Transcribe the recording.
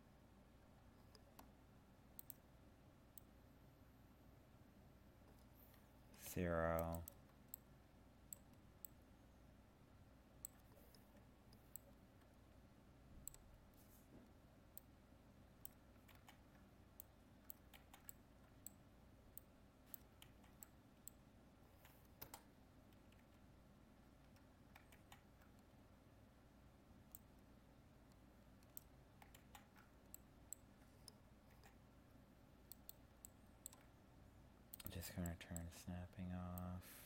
0. Just going to turn snapping off.